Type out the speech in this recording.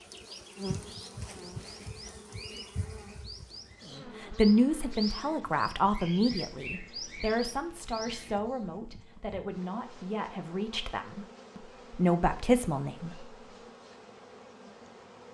The news had been telegraphed off immediately. There are some stars so remote that it would not yet have reached them. No baptismal name.